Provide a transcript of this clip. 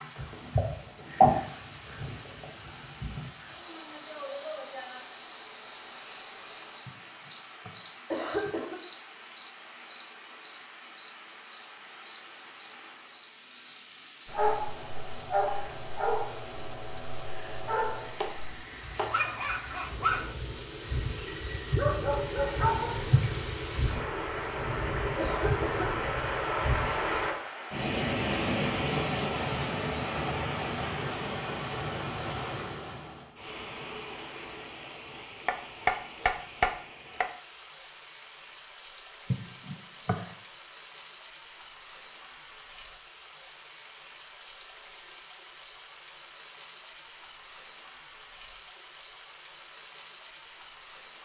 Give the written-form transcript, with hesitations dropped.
(no speech)